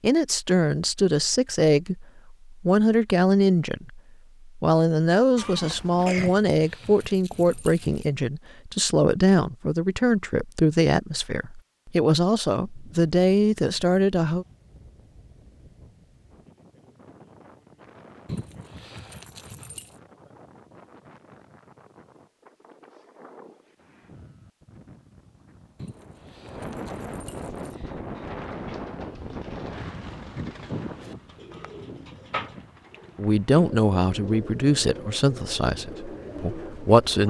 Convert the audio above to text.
In its stern stood a 6-egg, 100-gallon engine, while in the nose was a small 1-egg, 14-quart braking engine to slow it down for the return trip through the atmosphere. It was also the day that started a We don't know how to reproduce it or synthesize it. What's in